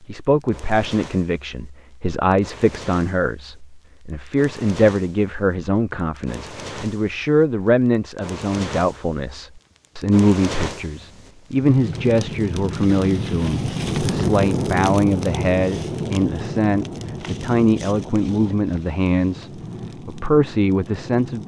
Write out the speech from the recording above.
He spoke with passionate conviction, his eyes fixed on hers, in a fierce endeavor to give her his own confidence and to assure the remnants of his own doubtfulness. In movie pictures, even his gestures were familiar to him. The slight bowing of the head in assent, the tiny eloquent movement of the hands. But Percy, with a sense of